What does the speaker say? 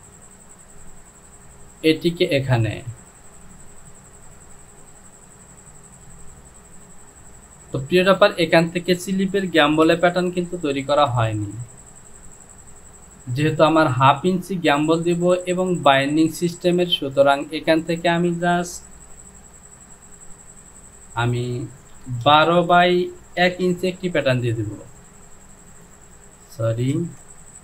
এটিকে এখানে। তো প্রিয় টপার, এখান থেকে স্লিপের গ্যাম্বলের প্যাটার্ন কিন্তু তৈরি করা হয়নি, যেহেতু আমার 1/2 ইঞ্চি গ্যাম্বল দিব এবং বাইন্ডিং সিস্টেমের, সুতরাং এখান থেকে আমি জাস্ট 12/1 ইঞ্চি একটি প্যাটার্ন দিয়ে দেব। সরি,